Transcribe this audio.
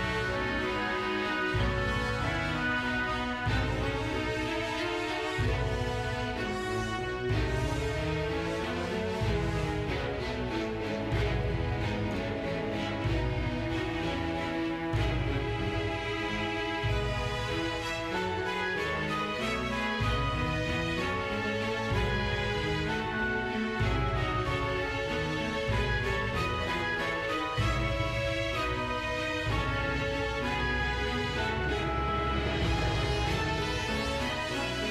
(no speech)